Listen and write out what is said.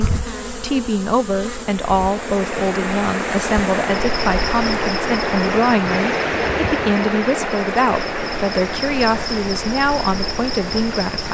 Tea being over, and all, both old and young, assembled as if by common consent in the drawing room, it began to be whispered about that their curiosity was now on the point of being gratified.